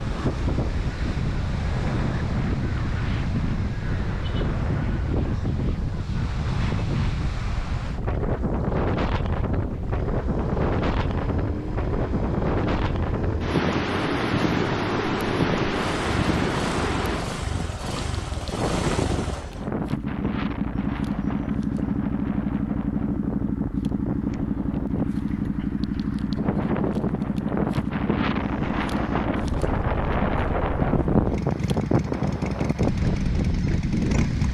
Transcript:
(no speech)